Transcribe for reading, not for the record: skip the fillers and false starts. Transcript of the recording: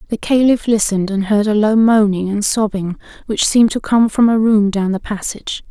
The caliph listened and heard a low moaning and sobbing which seemed to come from a room down the passage.